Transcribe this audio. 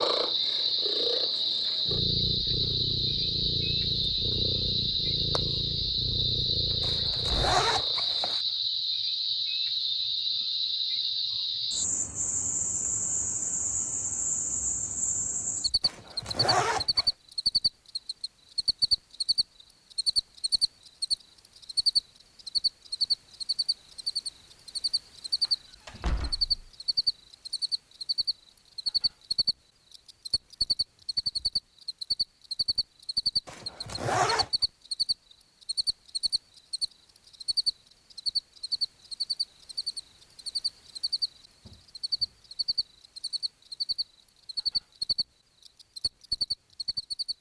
(no speech)